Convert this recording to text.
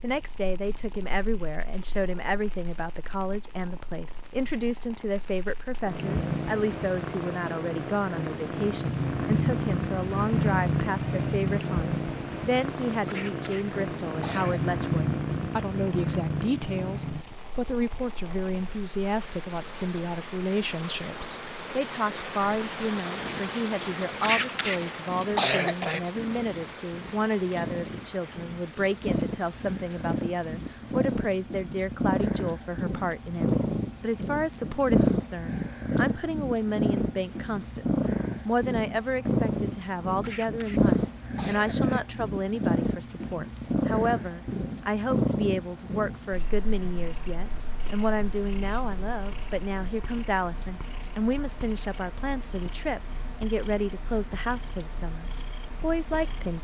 The next day they took him everywhere and showed him everything about the college and the place, introduced him to their favorite professors, at least those who were not already gone on their vacations, and took him for a long drive past their favorite haunts. Then he had to meet Jane Bristol and Howard Letchworth. I don't know the exact details, but the reports are very enthusiastic about symbiotic relationships. They talked far into the night, for he had to hear all the stories of all their dreams, and every minute or two, one or the other of the children would break in to tell something about the other, or to praise their dear Cloudy Jewel for her part in everything. But as far as support is concerned, I'm putting away money in the bank constantly, more than I ever expected to have altogether in life, and I shall not trouble anybody for support. However, I hope to be able to work for a good many years yet, and what I'm doing now I love. But now here comes Allison, and we must finish up our plans for the trip and get ready to close the house for the summer. Boys like pinky.